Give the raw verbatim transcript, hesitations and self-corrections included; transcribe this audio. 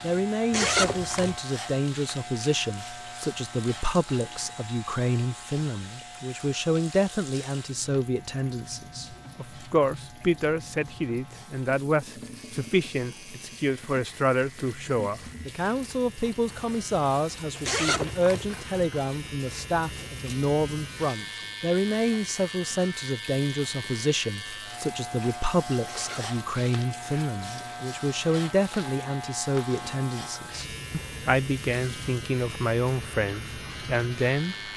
There remain several centres of dangerous opposition, such as the republics of Ukraine and Finland, which were showing definitely anti-Soviet tendencies. Of course, Peter said he did, and that was sufficient excuse for Strutter to show off. The Council of People's Commissars has received an urgent telegram from the staff of the Northern Front. There remain several centres of dangerous opposition, such as the republics of Ukraine and Finland, which were showing definitely anti-Soviet tendencies. I began thinking of my own friends, and then